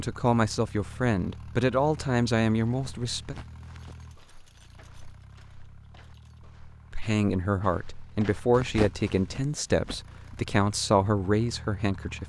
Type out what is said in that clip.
to call myself your friend, but at all times I am your most pang in her heart, and before she had taken 10 steps, the Count saw her raise her handkerchief